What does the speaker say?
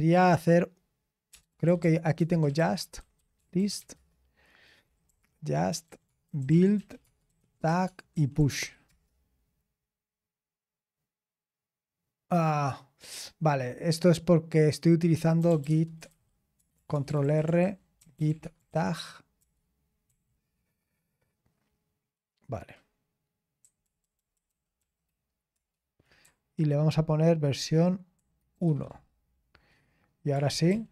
Quería hacer, creo que aquí tengo just, list, just, build, tag y push. Vale, esto es porque estoy utilizando git control R, git tag. Vale. Y le vamos a poner versión 1. Y ahora sí.